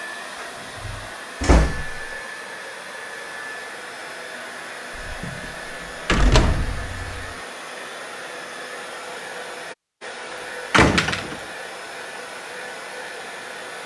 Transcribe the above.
(no speech)